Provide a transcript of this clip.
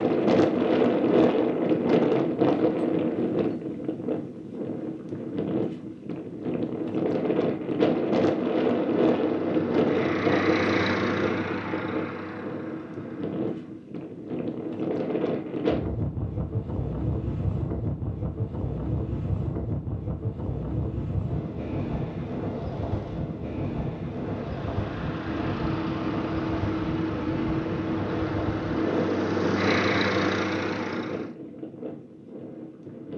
(no speech)